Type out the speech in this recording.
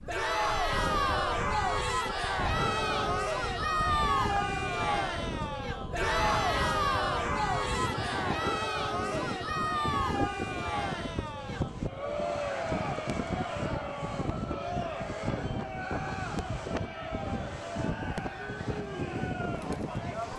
(no speech)